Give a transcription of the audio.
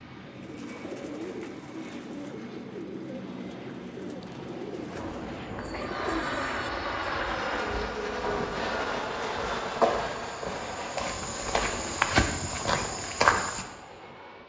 (no speech)